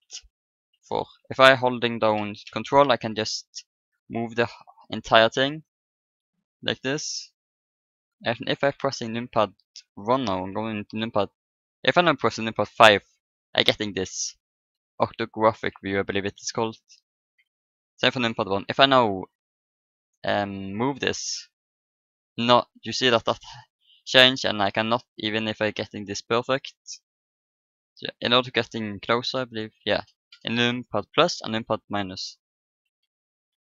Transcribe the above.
for. If I holding down control, I can just move the entire thing like this. And if I'm pressing numpad 1 now, I'm going into numpad. If I'm pressing numpad 5, I'm getting this orthographic view, I believe it is called. Same for numpad 1. If I now move this, no, you see that change, and I cannot, even if I'm getting this perfect. So in order to getting closer, I believe, yeah, in numpad plus and numpad minus.